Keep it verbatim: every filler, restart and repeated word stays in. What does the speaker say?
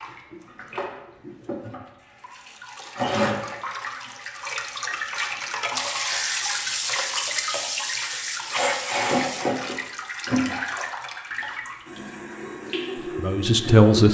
Moses tells us